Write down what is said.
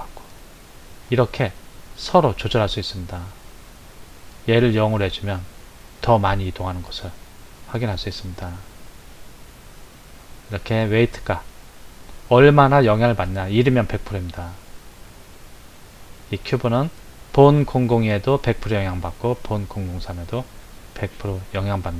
하고 이렇게 서로 조절할 수 있습니다. 얘를 0으로 해주면 더 많이 이동하는 것을 확인할 수 있습니다. 이렇게 웨이트가 얼마나 영향을 받냐 1이면 100%입니다. 이 큐브는 본 002에도 100% 영향받고 본 003에도 100% 영향받는